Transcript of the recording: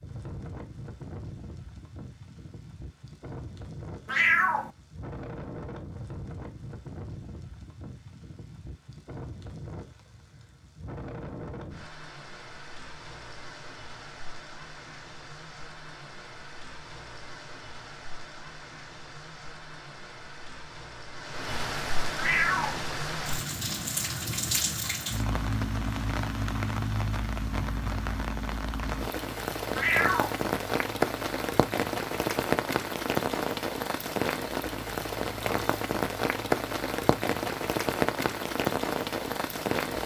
(no speech)